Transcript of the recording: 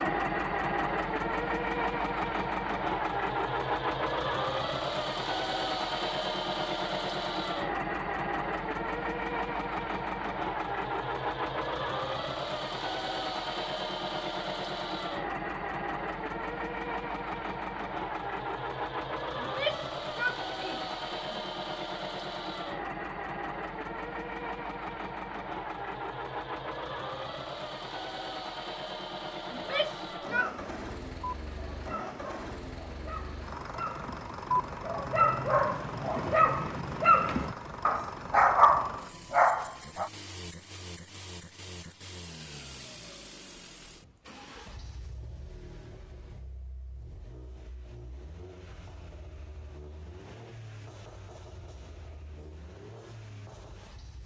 (no speech)